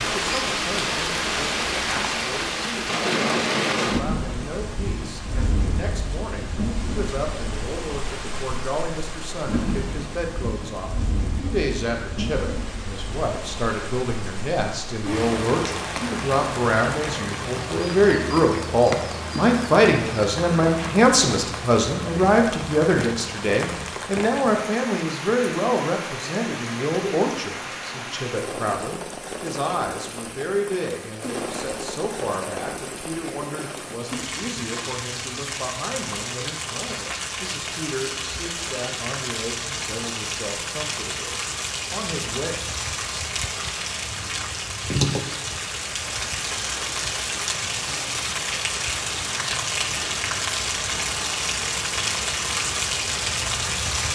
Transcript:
Next morning, he was up and overlooked before jolly Mr. Sun had kicked his bedclothes off. 2 days after Chivot and his wife started building their nest in the old orchard, the drop around as usual for a very early call. My fighting cousin and my handsomest cousin arrived together yesterday, and now our family is very well represented in the old orchard, said Chivot proudly. His eyes were very big, and they were set so far back that Peter wondered if it wasn't easier for him to look behind him than in front of him. Mrs. Peter slipped back on the oak and settled herself comfortably. On his way,